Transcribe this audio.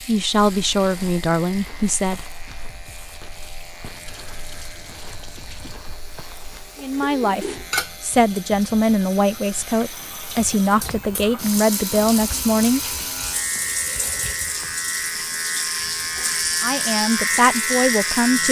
"You shall be sure of me, darling," he said. "In my life," said the gentleman in the white waistcoat, as he knocked at the gate and read the bill next morning, "I am that boy will come to